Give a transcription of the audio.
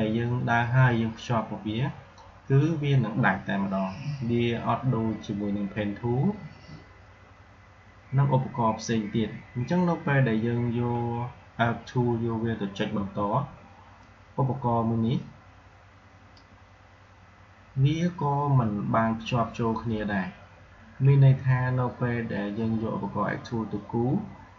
dương đa hai dương shop một vía cứ viên nặng đại tại mà đòn đi auto chỉ mùi nâng phèn thú nó ốp cọp xây tiền chẳng nó phải đại dương vô thu vô về tổ chức bằng tó ốp cọp mùi ní vía có mình bằng shop cho kia này mình này tha nó phải đại dương vô ốp cọp thu từ cú